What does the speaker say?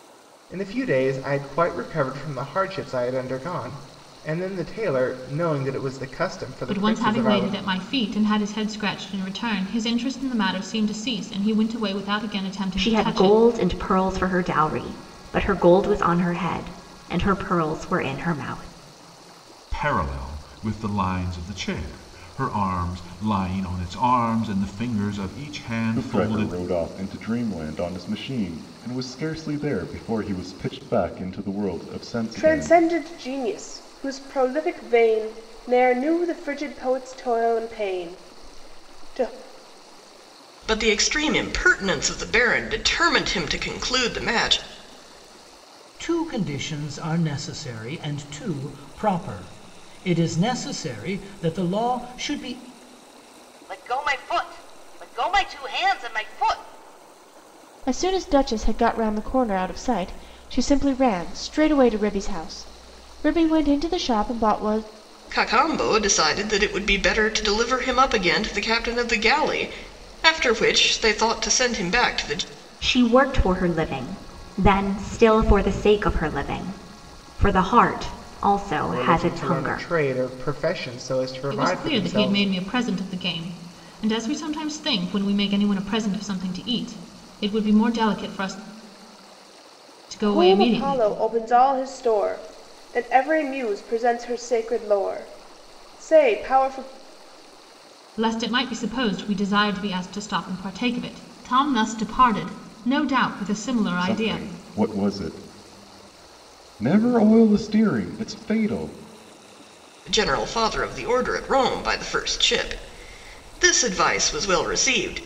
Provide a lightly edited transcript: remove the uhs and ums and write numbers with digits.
In a few days I had quite recovered from the hardships I had undergone, and then the tailor, knowing that it was the custom for the But once having laid it at my feet and had his head scratched in return, his interest in the matter seemed to cease, and he went away without again attempting to touch it. She had gold and pearls for her dowry, but her gold was on her head, and her pearls were in her mouth. Parallel with the lines of the chair, her arms lying on its arms, and the fingers of each hand folded. McGregor rode off into dreamland on his machine, and was scarcely there before he was pitched back into the world of sense Transcendent again. Genius, whose prolific vein ne'er knew the frigid poet's toil and pain. But the extreme impertinence of the Baron determined him to conclude the match. 2 conditions are necessary, and 2 proper. It is necessary that the law should be... Let go my foot! Let go my 2 hands and my foot! As soon as Duchess had got round the corner out of sight, she simply ran straight away to Ribby's house. Ribby went into the shop and bought what... Cacambo decided that it would be better to deliver him up again to the captain of the galley, after which they thought to send him back to the... She worked for her living, then still for the sake of her living. For the heart also has its hunger. Trade or profession so as to provide. It was clear that he had made me a present of the game, and as we sometimes think when we make anyone a present of something to eat, it would be more delicate for us to go away immediately. Apollo opens all his store, and every muse presents her sacred lore. Say, powerful... Lest it might be supposed we desired to be asked to stop and partake of it, Tom thus departed, no doubt with a similar idea. What was it? Never oil the steering, it's fatal. General Father of the Order at Rome by the first ship. This advice was well received,